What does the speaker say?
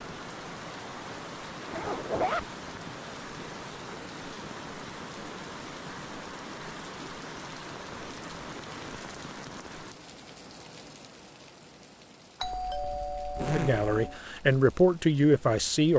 Gallery and report to you if I see